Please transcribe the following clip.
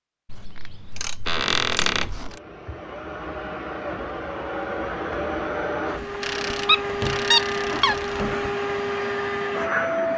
(no speech)